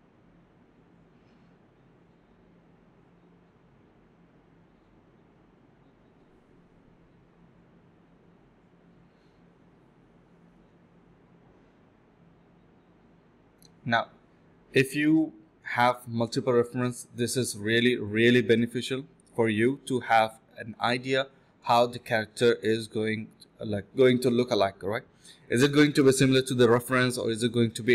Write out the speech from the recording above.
Now, if you have multiple reference, this is really beneficial for you to have an idea how the character is going to look alike, right? Is it going to be similar to the reference, or is it going to be